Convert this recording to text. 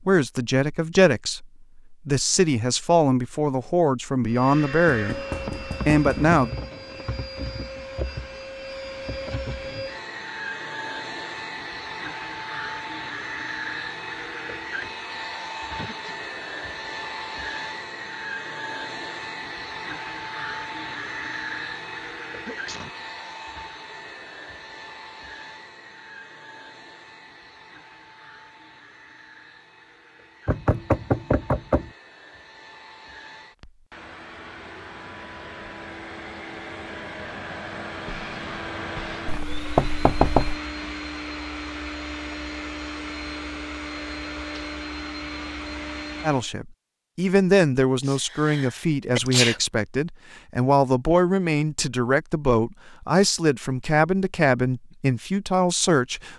Where's the Jeddak of Jeddaks? This city has fallen before the hordes from beyond the barrier. But now... battleship. Even then, there was no scurrying of feet as we had expected, and while the boy remained to direct the boat, I slid from cabin to cabin in futile search